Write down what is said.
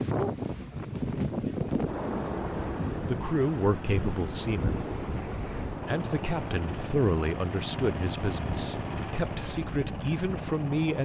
The crew were capable seamen, and the captain thoroughly understood his business, kept secret even from me and